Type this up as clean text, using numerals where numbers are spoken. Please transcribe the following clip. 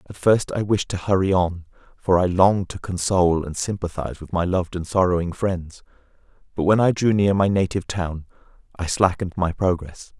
At first I wished to hurry on, for I longed to console and sympathize with my loved and sorrowing friends. But when I drew near my native town, I slackened my progress.